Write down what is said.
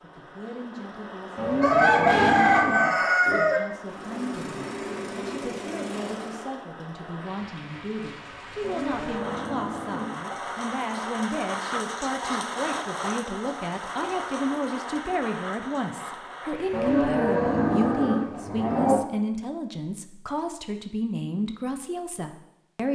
The good and gentle voice of so kind to her, that she preferred rather to suffer than to be wanting in beauty. She will not be much lost, sire, and as, when dead, she is far too frightful for you to look at, I have given orders to bury her at once. Her incomparable beauty, sweetness, and intelligence caused her to be named Graciosa.